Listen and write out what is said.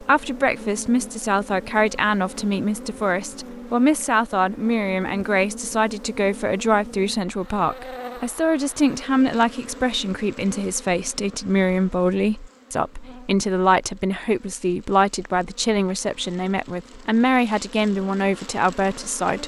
After breakfast, Mr. Southard carried Anne off to meet Mr. Forrest, while Miss Southard, Miriam and Grace decided to go for a drive through Central Park. "I saw a distinct Hamlet-like expression creep into his face," stated Miriam boldly. Up into the light had been hopelessly blighted by the chilling reception they met with, and Mary had again been won over to Alberta's side.